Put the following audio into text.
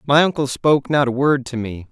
My uncle spoke not a word to me.